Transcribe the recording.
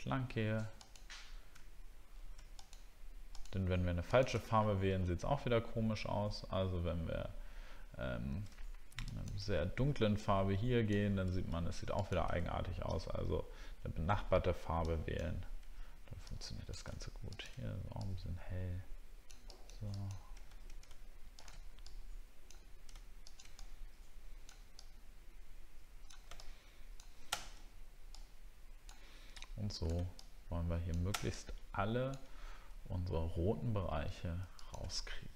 entlang gehe. Denn wenn wir eine falsche Farbe wählen, sieht es auch wieder komisch aus. Also wenn wir einer sehr dunklen Farbe hier gehen, dann sieht man, es sieht auch wieder eigenartig aus. Also eine benachbarte Farbe wählen. Dann funktioniert das Ganze gut. Hier ist auch ein bisschen hell. So. Und so wollen wir hier möglichst alle unsere roten Bereiche rauskriegen.